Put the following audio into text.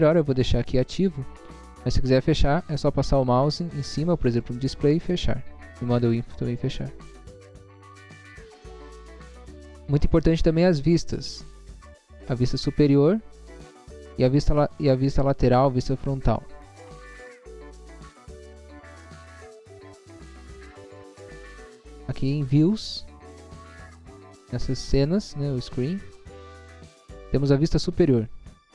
Eu vou deixar aqui ativo, mas se quiser fechar, é só passar o mouse em cima, por exemplo, no display e fechar. E model info também fechar. Muito importante também as vistas. A vista superior e a vista lateral, vista frontal. Aqui em Views, nessas cenas, né, o Screen, temos a vista superior.